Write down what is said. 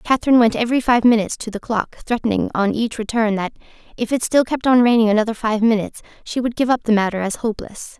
Catherine went every 5 minutes to the clock, threatening on each return that, if it still kept on raining another 5 minutes, she would give up the matter as hopeless.